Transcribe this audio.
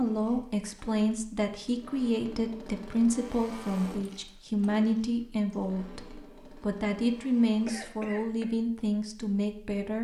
Law explains that he created the principle from which humanity evolved, but that it remains for all living things to make better